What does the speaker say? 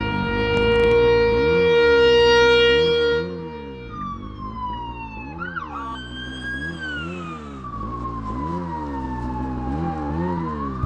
(no speech)